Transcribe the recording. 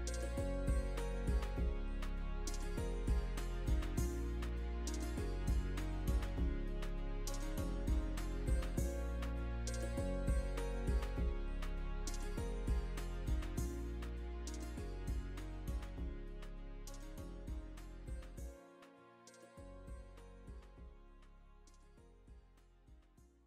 (no speech)